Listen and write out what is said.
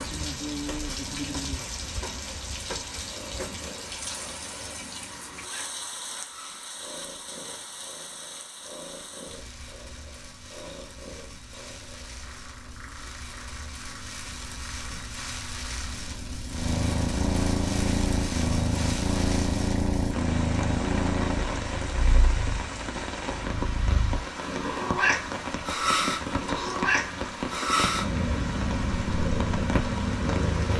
(no speech)